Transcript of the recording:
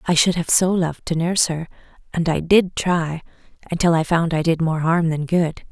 I should have so loved to nurse her, and I did try, until I found I did more harm than good.